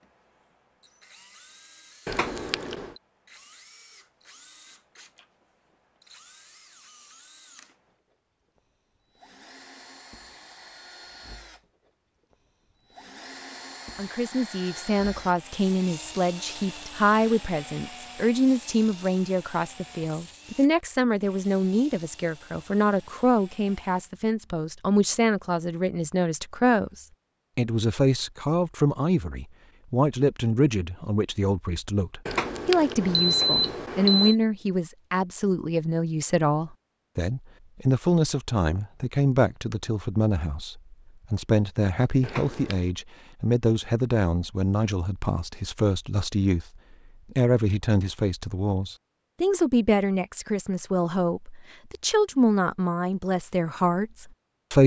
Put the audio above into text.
On Christmas Eve, Santa Claus came in his sledge heaped high with presents, urging his team of reindeer across the field. But the next summer there was no need of a scarecrow, for not a crow came past the fence post on which Santa Claus had written his notice to crows. It was a face carved from ivory, white-lipped and rigid, on which the old priest looked. He liked to be useful, and in winter he was absolutely of no use at all. Then, in the fullness of time, they came back to the Tilford Manor House, and spent their happy, healthy age amid those heather downs where Nigel had passed his first lusty youth, ere ever he turned his face to the wars. Things will be better next Christmas, we'll hope. The children will not mind, bless their hearts.